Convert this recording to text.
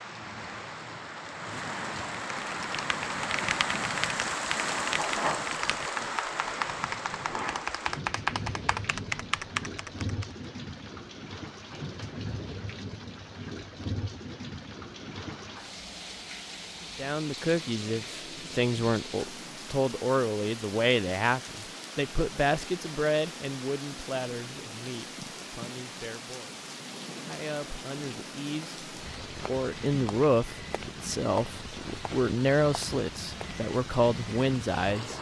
Down the cookies if things weren't told orally the way they happened. They put baskets of bread and wooden platters of meat on these bare boards. High up under the eaves or in the roof itself were narrow slits that were called wind's eyes.